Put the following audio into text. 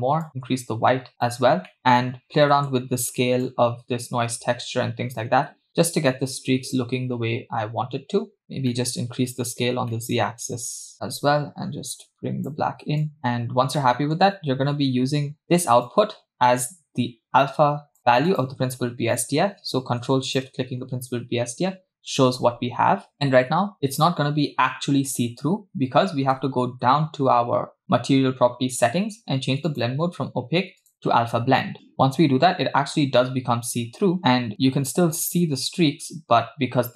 more, increase the white as well, and play around with the scale of this noise texture and things like that, just to get the streaks looking the way I want it to. Maybe just increase the scale on the z-axis as well and just bring the black in. And once you're happy with that, you're going to be using this output as the alpha value of the principled BSDF. So Control-Shift clicking the principled BSDF shows what we have. And right now, it's not going to be actually see-through because we have to go down to our material property settings and change the blend mode from opaque to alpha blend. Once we do that, it actually does become see-through and you can still see the streaks, but because